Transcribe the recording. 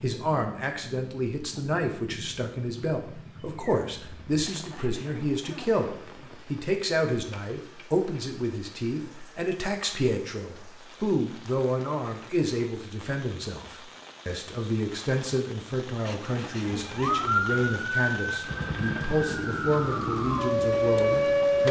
His arm accidentally hits the knife which is stuck in his belt. Of course, this is the prisoner he is to kill. He takes out his knife, opens it with his teeth, and attacks Pietro, who, though unarmed, is able to defend himself. Of the extensive and fertile countries which in the reign of Candace repulsed the formidable legions of Rome,